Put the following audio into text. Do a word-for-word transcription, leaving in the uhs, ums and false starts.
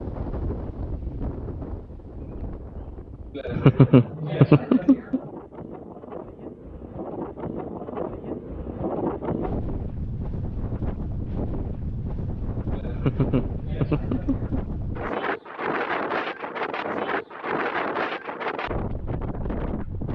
(no speech)